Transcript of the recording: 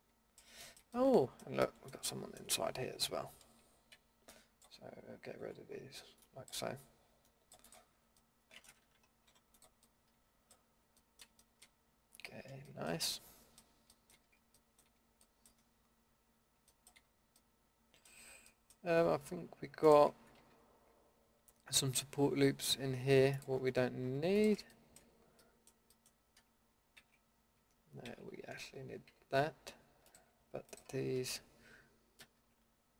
Oh, and look, we've got someone inside here as well. So get rid of these, like so. Okay, nice. I think we got some support loops in here, what we don't need. No, we actually need that. But these